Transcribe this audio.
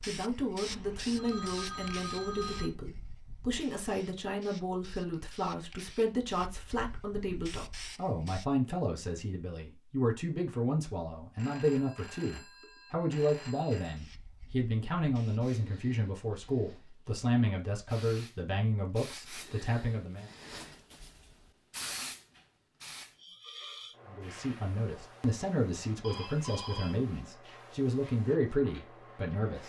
Without a word, the three men rose and went over to the table, pushing aside the china bowl filled with flowers to spread the charts flat on the tabletop. "Oh, my fine fellow," says he to Billy, "you are too big for one swallow, and not big enough for two. How would you like to die, then?" He had been counting on the noise and confusion before school, the slamming of desk covers, the banging of books, the tapping of the man onto his seat unnoticed. In the center of the seats was the princess with her maidens. She was looking very pretty, but nervous.